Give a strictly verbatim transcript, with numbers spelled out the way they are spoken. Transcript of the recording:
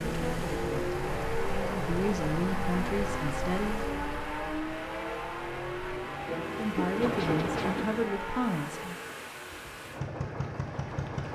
Views of many countries and steady. And hardly begins and covered with pines.